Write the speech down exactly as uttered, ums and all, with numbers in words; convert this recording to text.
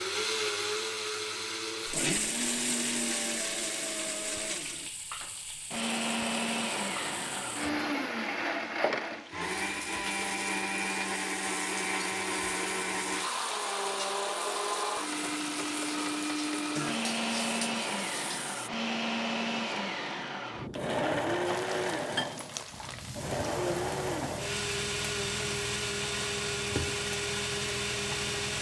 (no speech)